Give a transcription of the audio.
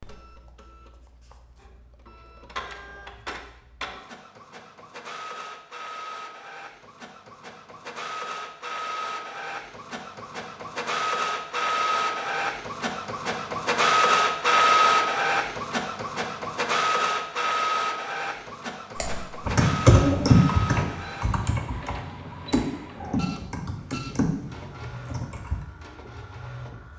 (no speech)